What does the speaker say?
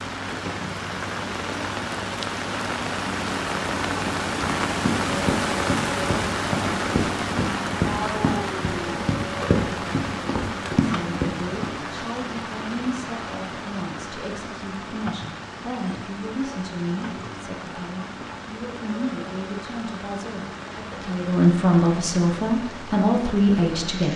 In front of a sofa, and all three ate together.